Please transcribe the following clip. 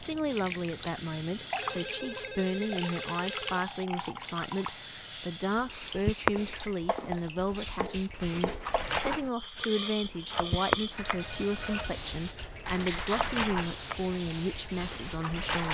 Surprisingly lovely at that moment, her cheeks burning and her eyes sparkling with excitement, the dark fur-trimmed pelisse and the velvet hat and plumes setting off to advantage the whiteness of her pure complexion and the glossy ringlets falling in rich masses on her shoulders.